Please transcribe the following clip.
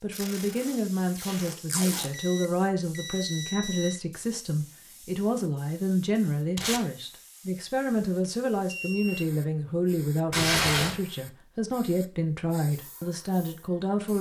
But from the beginning of man's contest with nature till the rise of the present capitalistic system, it was alive and generally flourished. The experiment of a civilized community living wholly without art or literature has not yet been tried. The standard called out for